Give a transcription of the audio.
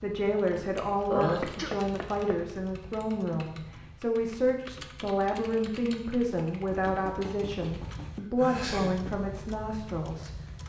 The jailers had all left to join the fighters in the throne room, so we searched the labyrinthine prison without opposition, blood flowing from its nostrils.